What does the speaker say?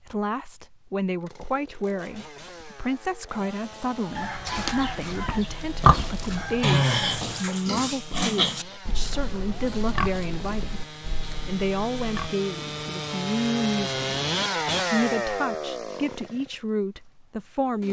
At last, when they were quite weary, the princess cried out suddenly that nothing would content her but to bathe in the marble pool, which certainly did look very inviting. And they all went gaily to this new amusement, and with a touch give to each root the form